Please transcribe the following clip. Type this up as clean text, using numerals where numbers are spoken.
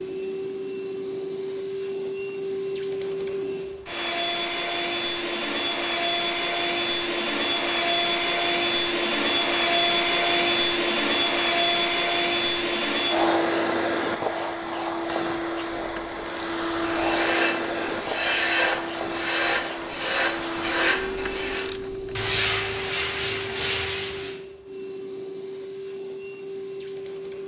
(no speech)